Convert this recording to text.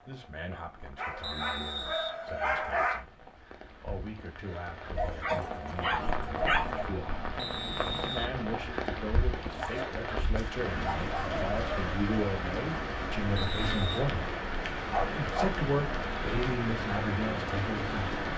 This man Hopkins gets on my nerves, said Miss Pansy. A week or two after they had left the meeting in the open field house, the man wished to go to the state legislature and make the laws for UUOA teaching of the case important. He set to work bathing Miss Abigail's temples and